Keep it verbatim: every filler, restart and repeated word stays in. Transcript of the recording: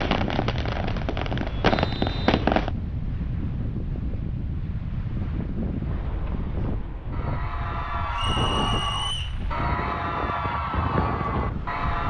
(no speech)